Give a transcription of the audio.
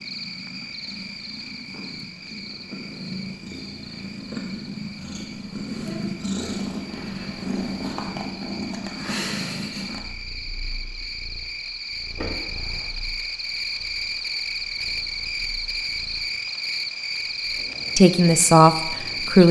Taking the soft,